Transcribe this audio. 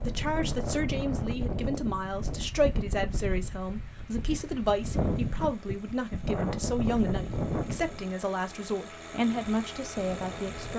The charge that Sir James Lee had given to Myles to strike at his adversary's helm was a piece of advice he probably would not have given to so young a knight, excepting as a last resort, and had much to say about the extraordinary